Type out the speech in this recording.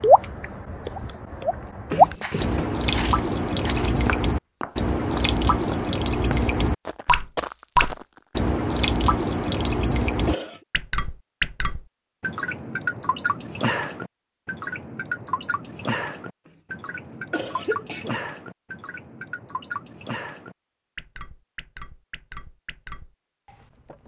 (no speech)